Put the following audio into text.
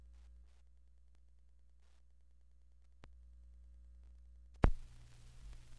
(no speech)